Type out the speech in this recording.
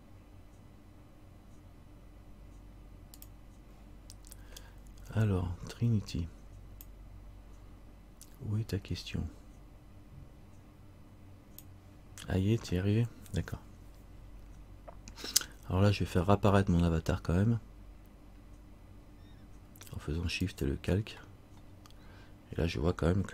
Alors, Trinity, où est ta question? Ah, y est, t'y es arrivé? D'accord. Alors là, je vais faire apparaître mon avatar quand même, en faisant Shift et le calque. Et là, je vois quand même que